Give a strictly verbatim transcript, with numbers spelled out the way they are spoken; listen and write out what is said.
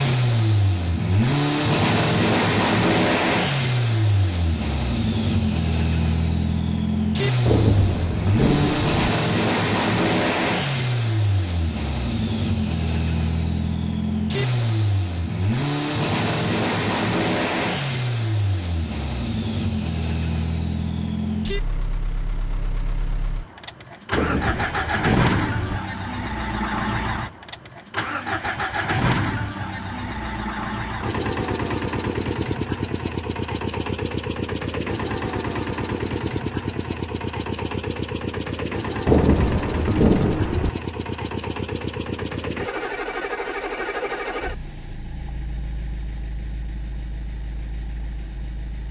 (no speech)